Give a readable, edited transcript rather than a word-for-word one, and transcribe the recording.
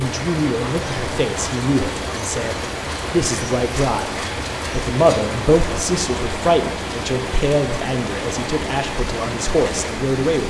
He drew near and looked at her face. He knew it, and said, "This is the right drive." But the mother and both the sisters were frightened and turned pale with anger as he took Ashputtel on his horse and rode away with him.